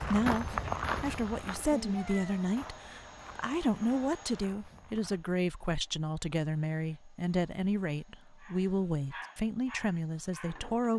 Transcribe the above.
Now, after what you said to me the other night, I don't know what to do. It is a grave question altogether, Mary, and at any rate, we will wait. Faintly tremulous as they tore open